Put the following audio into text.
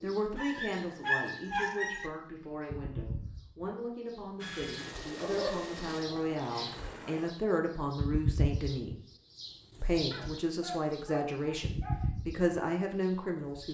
There were three candles alight, each of which burnt before a window, one looking upon the city, the other upon the Palais Royal, and a third upon the Rue Saint Denis. Paying, which is a slight exaggeration, because I have known criminals who